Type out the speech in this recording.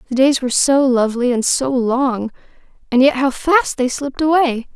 The days were so lovely and so long, and yet how fast they slipped away.